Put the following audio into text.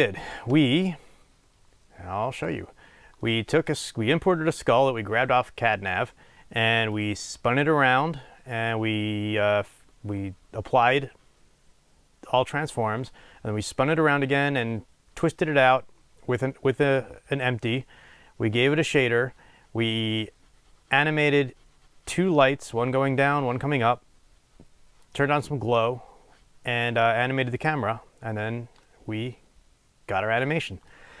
I'll show you. We imported a skull that we grabbed off CADNAV, and we spun it around, and we applied all transforms, and then we spun it around again and twisted it out with an empty. We gave it a shader. We animated 2 lights, one going down, one coming up, turned on some glow, and animated the camera, and then we got our animation.